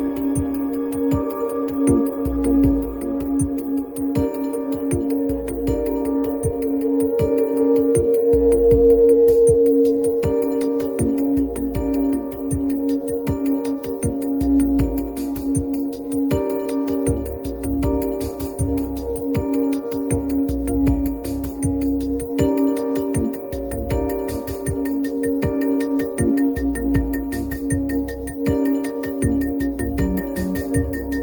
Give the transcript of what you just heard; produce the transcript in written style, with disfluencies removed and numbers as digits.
(no speech)